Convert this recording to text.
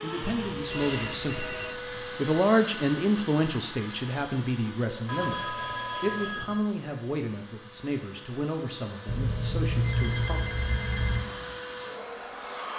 Independent motive is simple. If a large and influential state should happen to be the aggressing member, it would commonly have weight enough with its neighbors to win over some of them as associates to its cause.